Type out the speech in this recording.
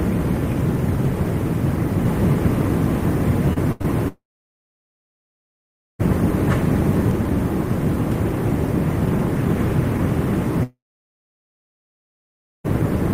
(no speech)